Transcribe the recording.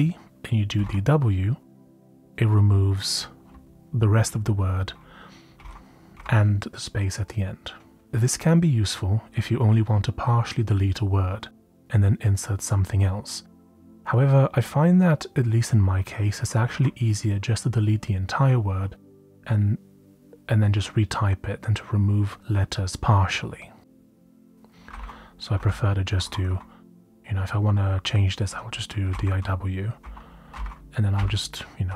and you do the W, it removes the rest of the word and the space at the end. This can be useful if you only want to partially delete a word and then insert something else. However, I find that, at least in my case, it's actually easier just to delete the entire word and then just retype it than to remove letters partially. So I prefer to just do, if I want to change this, I will just do DIW, and then I'll just,